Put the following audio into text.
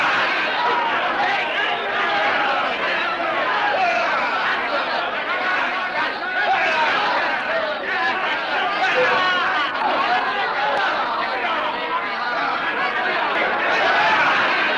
(no speech)